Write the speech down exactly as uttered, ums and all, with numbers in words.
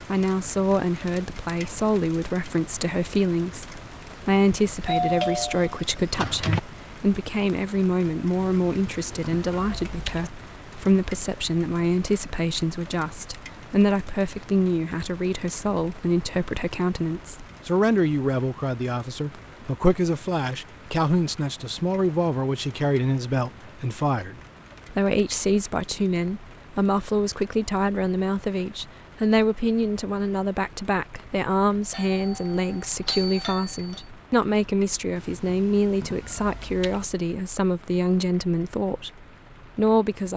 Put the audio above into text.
I now saw and heard the play solely with reference to her feelings. I anticipated every stroke which could touch her, and became every moment more and more interested and delighted with her, from the perception that my anticipations were just, and that I perfectly knew how to read her soul and interpret her countenance. "Surrender, you rebel!" cried the officer, but quick as a flash Calhoun snatched a small revolver which he carried in his belt, and fired. They were each seized by two men. A muffler was quickly tied round the mouth of each, and they were pinioned to one another back to back, their arms, hands, and legs securely fastened. Not make a mystery of his name merely to excite curiosity, as some of the young gentlemen thought, nor because